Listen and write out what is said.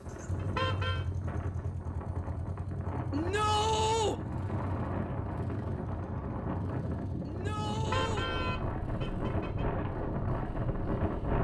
No!